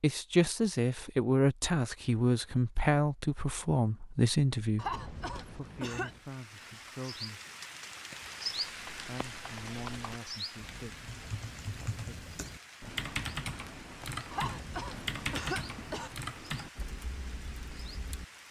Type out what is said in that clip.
It's just as if it were a task he was compelled to perform, this interview, for fear his father could probe him. And in the morning lessons he did.